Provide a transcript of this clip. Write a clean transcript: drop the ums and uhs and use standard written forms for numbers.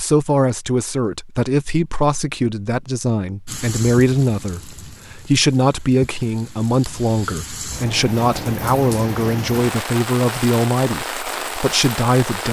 so far as to assert that if he prosecuted that design and married another, he should not be a king a month longer, and should not an hour longer enjoy the favor of the Almighty, but should die the death